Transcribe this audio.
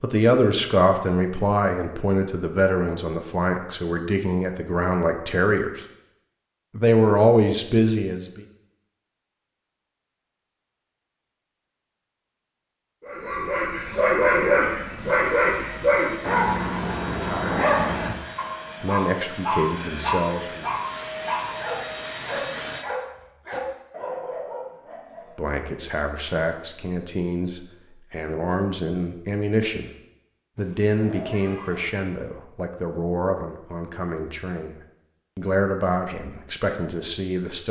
But the others scoffed in reply and pointed to the veterans on the flanks who were digging at the ground like terriers. They were always busy as bees. Men extricated themselves from blankets, haversacks, canteens, and arms and ammunition. The din became crescendo, like the roar of an oncoming train. He glared about him, expecting to see the